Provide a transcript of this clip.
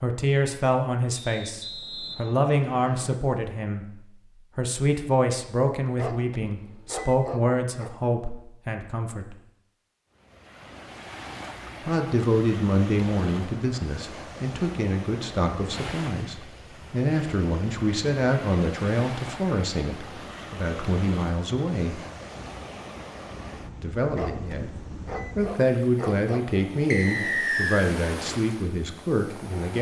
Her tears fell on his face. Her loving arms supported him. Her sweet voice, broken with weeping, spoke words of hope and comfort. Rod devoted Monday morning to business and took in a good stock of supplies. And after lunch we set out on the trail to Florissant, about 20 miles away. Development yet, but Thad would gladly take me in, provided I'd sleep with his clerk in the